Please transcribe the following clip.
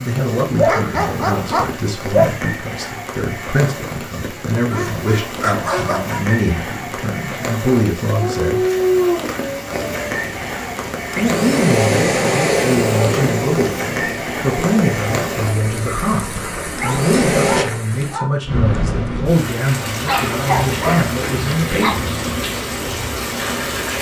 They had a lovely printer that's quite disappointing because their prints were never wished out many printers. And Bully the Frog said, we're playing about from the edge of the pond. And the little duck made so much noise that the old grandmother could not understand what was in the paper.